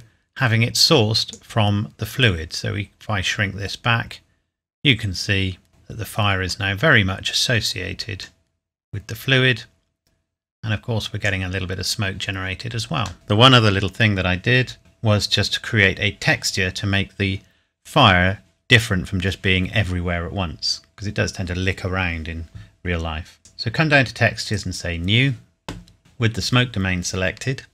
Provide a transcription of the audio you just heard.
having it sourced from the fluid. So if I shrink this back, you can see that the fire is now very much associated with the fluid. And of course, we're getting a little bit of smoke generated as well. The one other little thing that I did was just to create a texture to make the fire different from just being everywhere at once, because it does tend to lick around in real life. So come down to textures and say new with the smoke domain selected.